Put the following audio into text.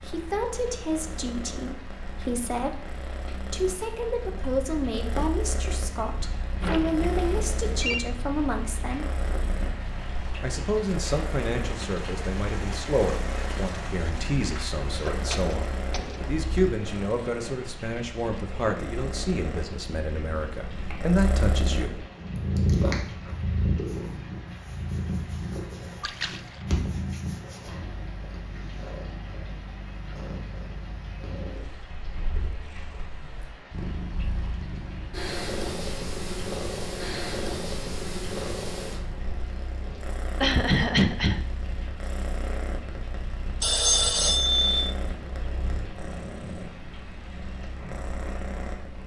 He felt it his duty, he said, to second the proposal made by Mr. Scott for removing Mr. Tudor from amongst them. I suppose in some financial circles they might have been slower, wanted guarantees of some sort and so on. But these Cubans, you know, have got a sort of Spanish warmth of heart that you don't see in businessmen in America, and that touches you.